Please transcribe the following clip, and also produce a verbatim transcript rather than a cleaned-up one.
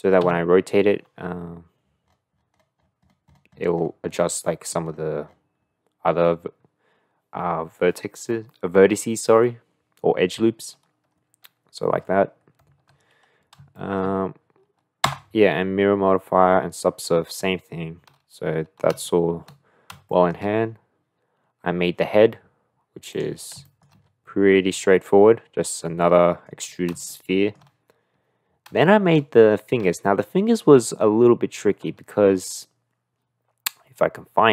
so that when I rotate it, uh, it will adjust like some of the other uh, vertices, uh, vertices, sorry, or edge loops. So like that. Um, yeah, and mirror modifier and subsurf, same thing. So that's all well in hand. I made the head, which is pretty straightforward, just another extruded sphere. Then I made the fingers. Now the fingers was a little bit tricky because if I can find